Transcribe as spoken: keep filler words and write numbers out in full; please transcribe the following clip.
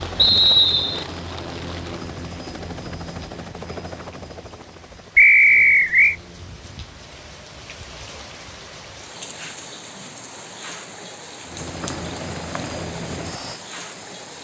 (no speech)